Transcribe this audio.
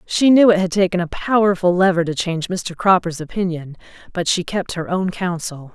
She knew it had taken a powerful lever to change Mr. Cropper's opinion, but she kept her own counsel.